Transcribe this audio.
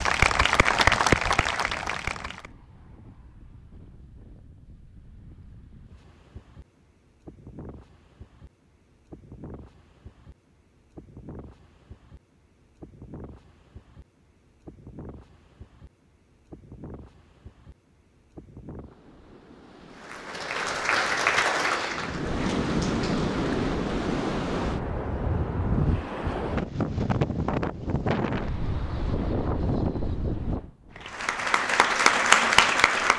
(no speech)